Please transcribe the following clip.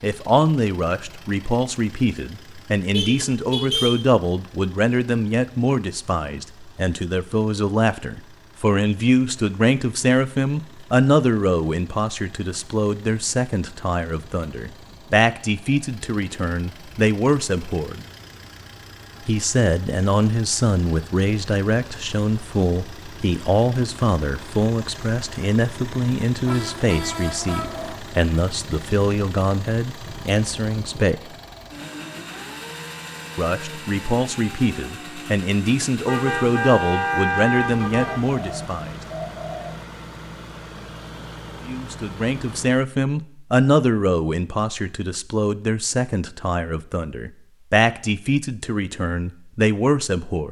If on they rushed, repulse repeated, an indecent overthrow doubled would render them yet more despised, and to their foes a laughter. For in view stood ranked of seraphim, another row in posture to displode their second tire of thunder. Back defeated to return, they worse abhorred. He said, and on his son with rays direct shone full, he all his father full expressed ineffably into his face received, and thus the filial Godhead answering spake. Rushed, repulse repeated, an indecent overthrow doubled would render them yet more despised. Few stood ranked of seraphim, another row in posture to displode their second tire of thunder. Back defeated to return, they worse abhorred.